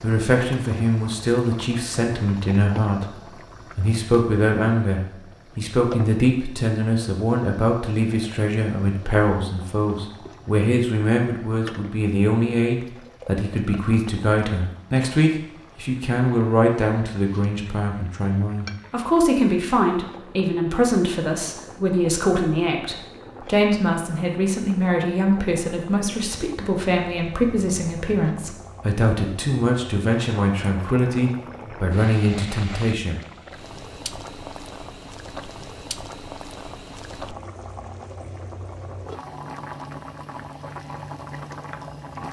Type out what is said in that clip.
Her affection for him was still the chief sentiment in her heart, and he spoke without anger. He spoke in the deep tenderness of one about to leave his treasure amid perils and foes, where his remembered words would be the only aid that he could bequeath to guide her. Next week, if you can, we'll ride down to the Grange Park and try mine. Of course he can be fined, even imprisoned for this, when he is caught in the act. James Marston had recently married a young person of most respectable family and prepossessing appearance. I doubted too much to venture my tranquility by running into temptation.